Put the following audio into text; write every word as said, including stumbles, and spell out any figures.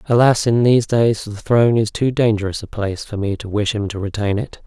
Alas, in these days the throne is too dangerous a place for me to wish him to retain it.